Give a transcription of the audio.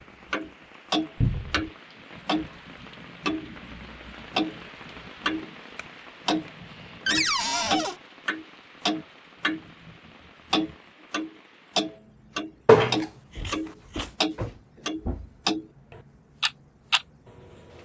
(no speech)